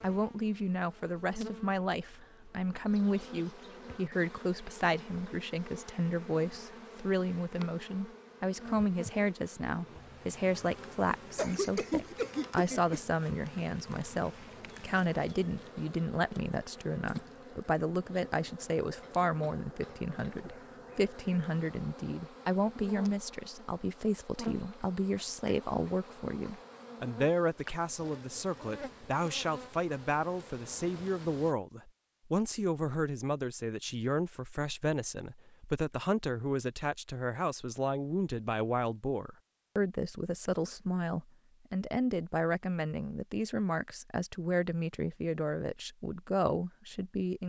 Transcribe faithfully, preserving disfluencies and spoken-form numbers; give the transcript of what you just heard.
"I won't leave you now for the rest of my life. I'm coming with you," he heard close beside him Grushenka's tender voice, thrilling with emotion. "I was combing his hair just now. His hair's like flax and so thick." "I saw the sum in your hands myself. Count it I didn't. You didn't let me, that's true enough. But by the look of it, I should say it was far more than fifteen hundred. Fifteen hundred indeed." "I won't be your mistress. I'll be faithful to you. I'll be your slave. I'll work for you." "And there at the castle of the Circlet thou shalt fight a battle for the saviour of the world." Once he overheard his mother say that she yearned for fresh venison, but that the hunter who was attached to her house was lying wounded by a wild boar. He heard this with a subtle smile, and ended by recommending that these remarks as to where Dmitri Feodorovitch would go should be